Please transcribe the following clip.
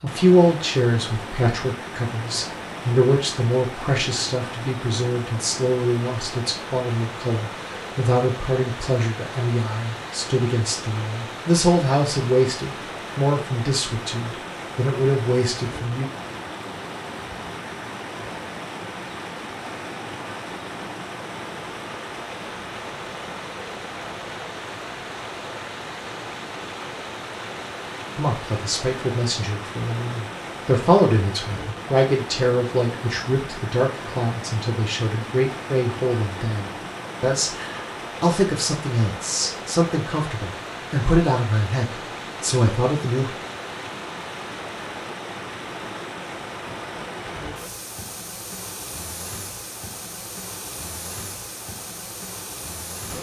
A few old chairs with patchwork covers, under which the more precious stuff to be preserved had slowly lost its quality of color, without imparting pleasure to any eye, stood against the wall. This old house had wasted, more from desuetude than it would have wasted from youth. Up like a spiteful messenger for a moment. There followed in its way a ragged tear of light which ripped the dark clouds until they showed a great gray hole of dead. Yes, I'll think of something else, something comfortable, and put it out of my head. So I thought of the new...